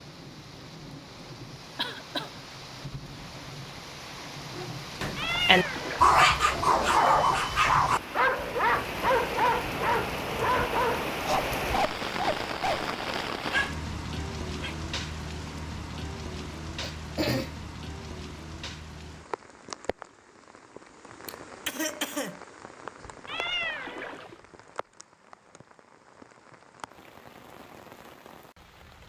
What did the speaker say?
And